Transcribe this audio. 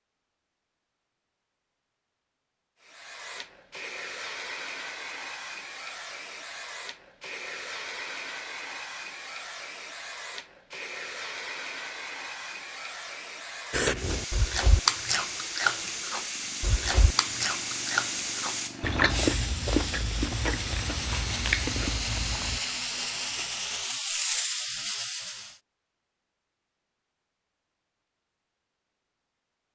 (no speech)